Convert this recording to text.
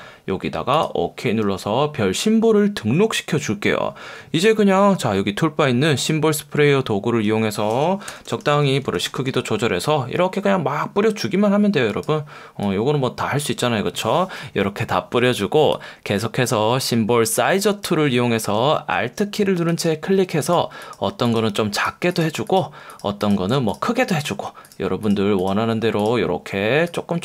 여기다가 OK 눌러서 별 심볼을 등록시켜 줄게요. 이제 그냥 자 여기 툴바에 있는 심볼 스프레이어 도구를 이용해서 적당히 브러쉬 크기도 조절해서 이렇게 그냥 막 뿌려주기만 하면 돼요, 여러분. 요거는 뭐 다 할 수 있잖아요, 그쵸? 이렇게 다 뿌려주고 계속해서 심볼 사이저 툴을 이용해서 Alt 키를 누른 채 클릭해서 어떤 거는 좀 작게도 해주고 어떤 거는 뭐 크게도 해주고 여러분들 원하는 대로 이렇게 조금